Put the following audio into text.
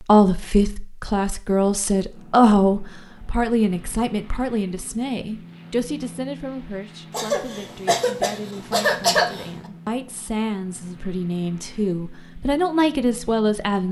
All the 5th-class girls said, "Oh," partly in excitement, partly in dismay. Josie descended from her perch, flushed with victory, and darted in front of Anne. White Sands is a pretty name, too, but I don't like it as well as Avonlea.